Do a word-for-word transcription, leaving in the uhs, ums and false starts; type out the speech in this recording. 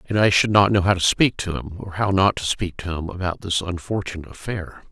and I should not know how to speak to him or how not to speak to him about this unfortunate affair.